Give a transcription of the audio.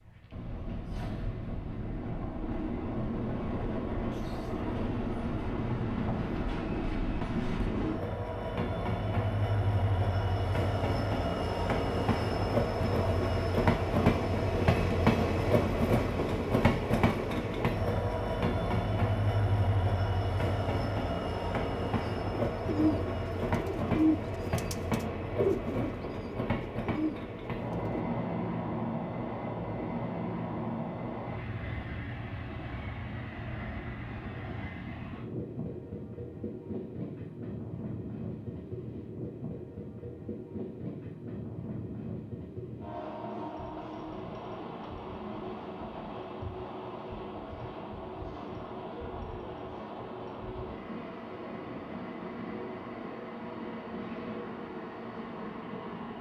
(no speech)